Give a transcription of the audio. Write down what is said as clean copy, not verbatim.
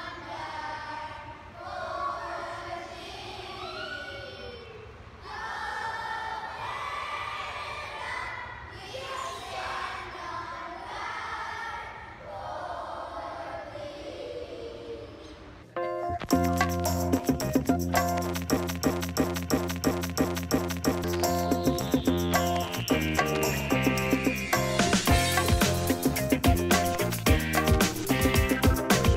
(no speech)